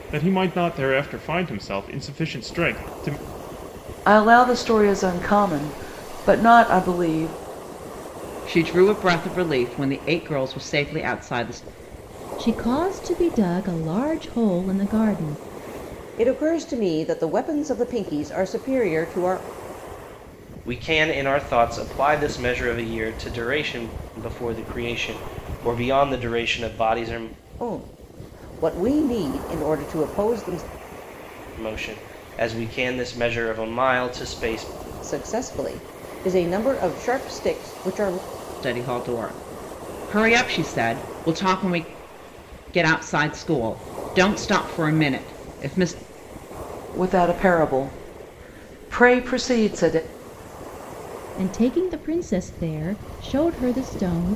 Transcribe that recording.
that he might not thereafter find himself in sufficient strength to... I allow the story is uncommon, but not, I believe... She drew a breath of relief when the 8 girls were safely outside the... She caused to be dug a large hole in the garden. It occurs to me that the weapons of the Pinkies are superior to our... We can, in our thoughts, apply this measure of a year to duration before the creation, or beyond the duration of bodies or... What we need in order to oppose them... motion, as we can this measure of a mile to space... successfully, is a number of sharp sticks which are... Study hall door. Hurry up, she said. We'll talk when we get outside school. Don't stop for a minute. If Miss... Without a parable. Pray proceed, said it. And taking the princess there, showed her the stone